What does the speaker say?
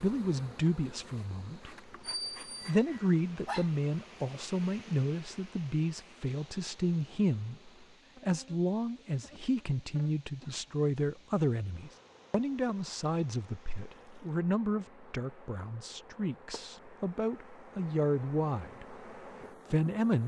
Billy was dubious for a moment, then agreed that the man also might notice that the bees failed to sting him as long as he continued to destroy their other enemies. Running down the sides of the pit were a number of dark brown streaks, about a yard wide. Van Emmen